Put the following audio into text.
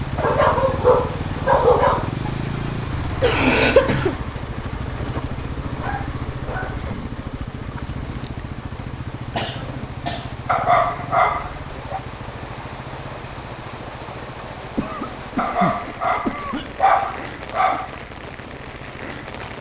(no speech)